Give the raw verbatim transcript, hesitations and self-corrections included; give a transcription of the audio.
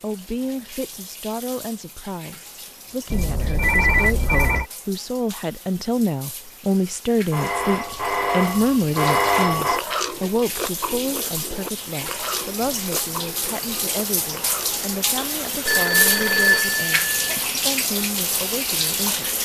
Aubin fit to startle and surprise. Looking at her was Breakout, whose soul had, until now, only stirred in its sleep, and murmured in its dreams, awoke to full and perfect love. The love-making was patent to everyone, and the family at the farm wondered where it would end. Then him was awakening interest.